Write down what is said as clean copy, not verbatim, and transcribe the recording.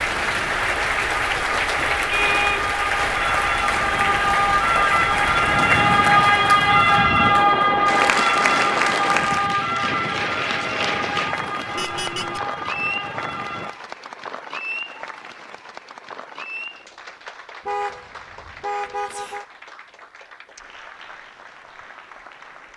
(no speech)